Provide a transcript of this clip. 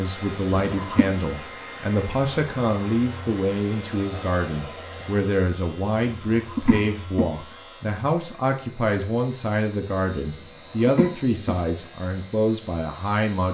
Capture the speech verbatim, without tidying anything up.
with the lighted candle, and the Pasha Khan leads the way into his garden, where there is a wide brick paved walk. The house occupies one side of the garden. The other three sides are enclosed by a high mud